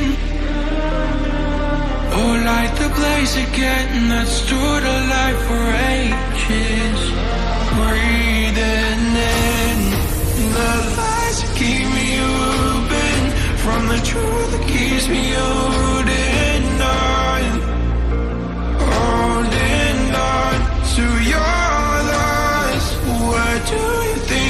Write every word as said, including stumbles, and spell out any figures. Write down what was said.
Oh, light the blaze again that stood alive for ages. Breathing in the lies that keep me open, from the truth that keeps me holding on, holding on to your loss. What do you think?